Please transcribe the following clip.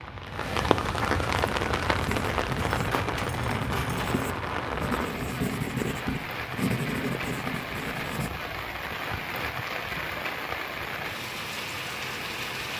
(no speech)